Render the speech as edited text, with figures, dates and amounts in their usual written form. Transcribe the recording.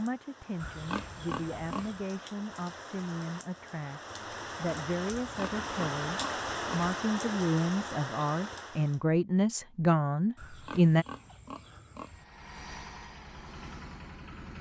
How much attention did the abnegation of Simeon attract that various other pillars, marking the ruins of art and greatness gone in that